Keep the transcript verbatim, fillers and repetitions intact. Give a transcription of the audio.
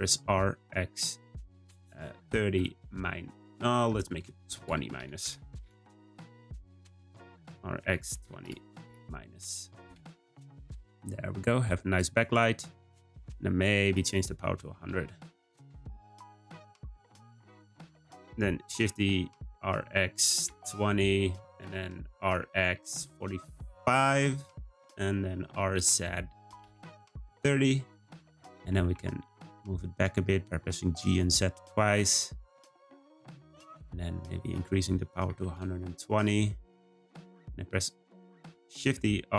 There's R X uh, thirty minus. Oh, let's make it twenty minus. R X twenty minus. There we go. Have a nice backlight. Now maybe change the power to one hundred. Then shift the R X twenty and then R X forty-five and then R Z thirty. And then we can move it back a bit by pressing G and Z twice. And then maybe increasing the power to one hundred twenty. And press Shift the